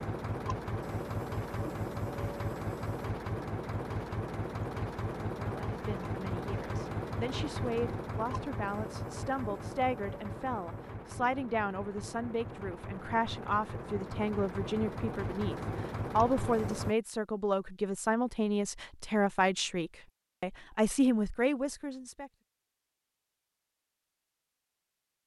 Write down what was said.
It's been many years. Then she swayed, lost her balance, stumbled, staggered, and fell, sliding down over the sun-baked roof and crashing off it through the tangle of Virginia creeper beneath, all before the dismayed circle below could give a simultaneous, terrified shriek. I see him with gray whiskers and spectacles.